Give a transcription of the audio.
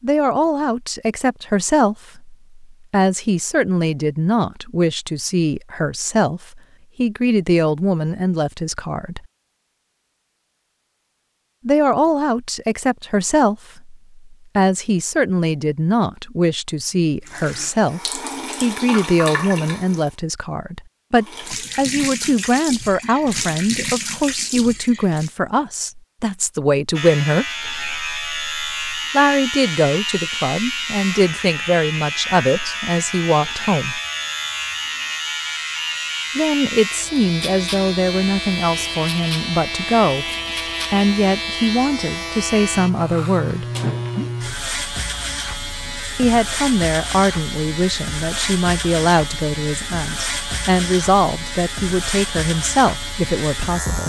They are all out except herself." As he certainly did not wish to see herself, he greeted the old woman and left his card. "They are all out except herself." As he certainly did not wish to see herself, he greeted the old woman and left his card. "But as you were too grand for our friend, of course you were too grand for us. That's the way to win her." Larry did go to the club and did think very much of it as he walked home. Then it seemed as though there were nothing else for him but to go, and yet he wanted to say some other word. He had come there ardently wishing that she might be allowed to go to his aunt, and resolved that he would take her himself if it were possible.